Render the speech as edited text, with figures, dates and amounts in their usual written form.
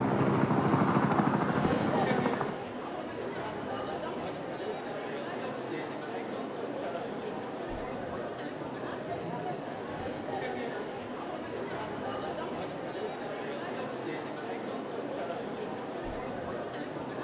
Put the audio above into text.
(no speech)